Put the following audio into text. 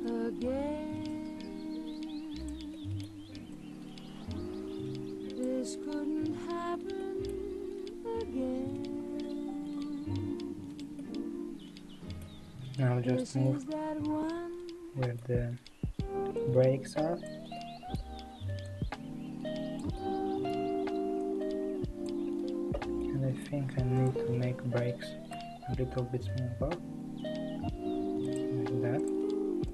again. This couldn't happen again. Now just move where the brakes are. And I think I need to make brakes a little bit smoother. Like that.